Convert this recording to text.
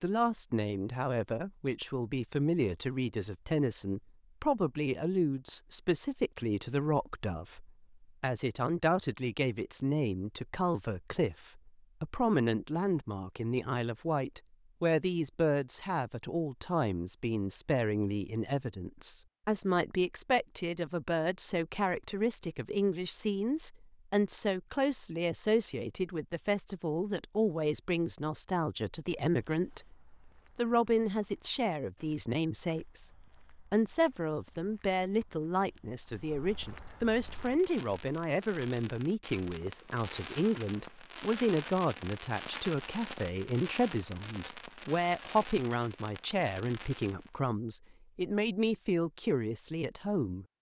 The last named, however, which will be familiar to readers of Tennyson, probably alludes specifically to the rock dove, as it undoubtedly gave its name to Culver Cliff, a prominent landmark in the Isle of Wight, where these birds have at all times been sparingly in evidence. As might be expected of a bird so characteristic of English scenes, and so closely associated with the festival that always brings nostalgia to the emigrant, the robin has its share of these namesakes, and several of them bear little likeness to the original. The most friendly robin I ever remember meeting with out of England was in a garden attached to a cafe in Trebizond, where, hopping round my chair and picking up crumbs, it made me feel curiously at home.